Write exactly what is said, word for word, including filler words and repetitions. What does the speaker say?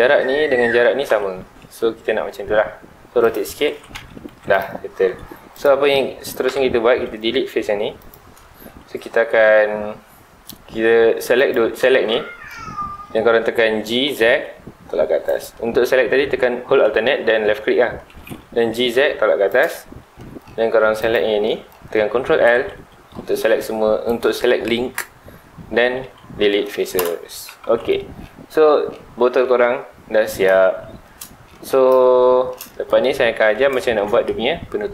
Jarak ni dengan jarak ni sama. So kita nak macam tu lah. So rotate sikit. Dah settle. So apa yang seterusnya kita buat, kita delete face yang ni. So kita akan kita select select ni. Dan korang tekan G, Z, tolak ke atas. Untuk select tadi tekan hold alternate dan left click lah. Dan G, Z, tolak ke atas. Dan korang select yang ni, tekan control L untuk select semua, untuk select link dan delete faces. Okay. So botol korang dah siap. So lepas ni saya akan ajar macam nak buat dia punya penutup.